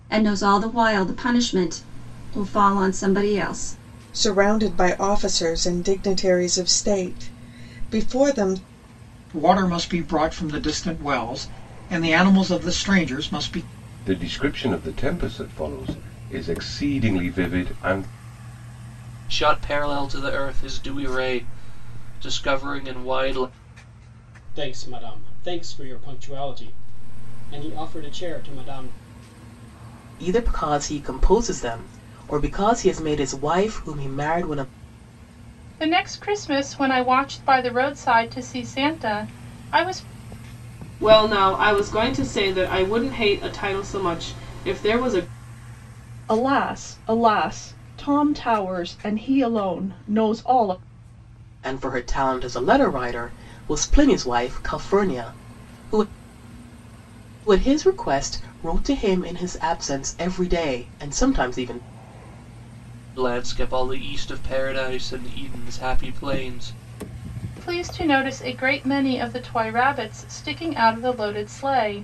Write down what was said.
and knows all the while the punishment will fall on somebody else. Surrounded by officers and dignitaries of state, before them water must be brought from the distant wells, and the animals of the strangers must be... The description of the tempest that follows is exceedingly vivid and... Shot parallel to the earth his dewy ray, discovering in wide... Thanks, Madame. Thanks for your punctuality. And he offered a chair to Madame. Either because he composes them, or because he has made his wife, whom he married when a... The next Christmas, when I watched by the roadside to see Santa, I was... Well, now, I was going to say that I wouldn't hate a title so much if there was a... Alas, alas, Tom Towers, and he alone, knows all of... And for her talent as a letter writer, was Pliny's wife, Calphurnia, who at his request wrote to him in his absence every day, and sometimes even... Landscape all the east of paradise and Eden's happy plains. Pleased to notice a great many of the toy rabbits sticking out of the loaded sleigh.